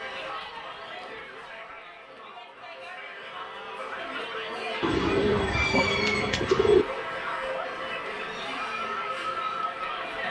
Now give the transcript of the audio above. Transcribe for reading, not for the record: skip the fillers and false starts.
(no speech)